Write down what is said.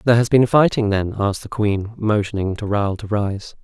"There has been fighting, then?" asked the Queen, motioning to Raoul to rise.